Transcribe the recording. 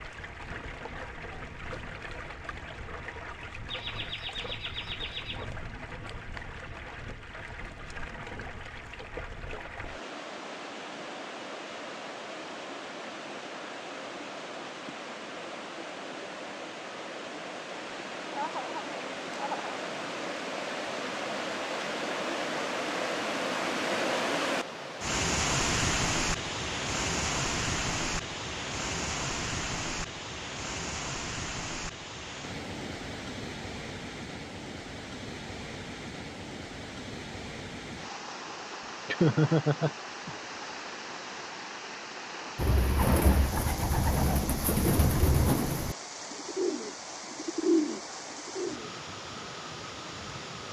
(no speech)